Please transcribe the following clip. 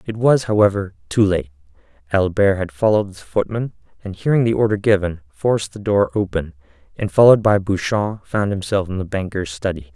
It was, however, too late. Albert had followed the footman, and hearing the order given, forced the door open, and followed by Beauchamp, found himself in the banker's study.